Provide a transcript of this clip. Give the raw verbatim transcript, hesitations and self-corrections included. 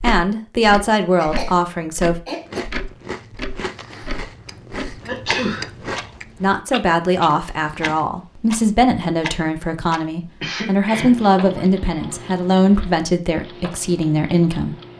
and the outside world offering so not so badly off after all. Missus Bennet had no turn for economy, and her husband's love of independence had alone prevented their exceeding their income.